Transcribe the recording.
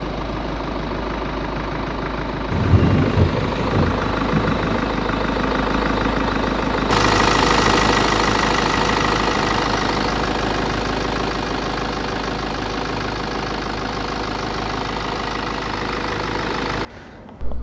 (no speech)